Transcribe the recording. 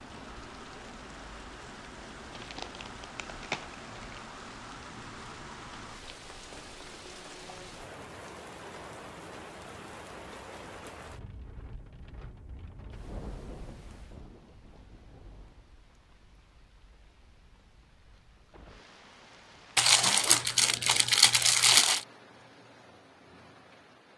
(no speech)